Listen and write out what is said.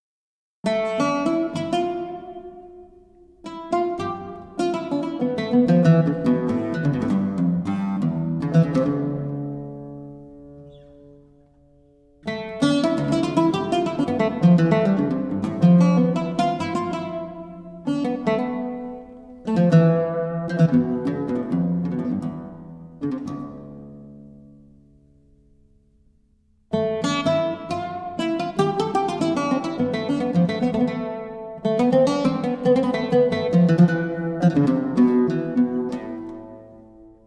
(no speech)